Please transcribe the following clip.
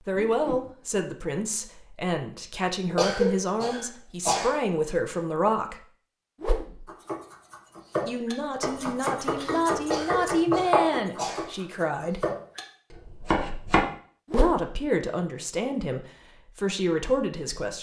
"Very well," said the prince, and, catching her up in his arms, he sprang with her from the rock. "You naughty, naughty, naughty, naughty man!" she cried. Maud appeared to understand him, for she retorted his question.